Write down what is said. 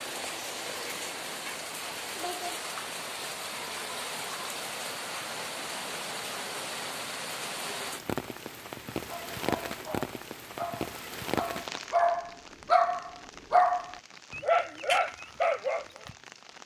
(no speech)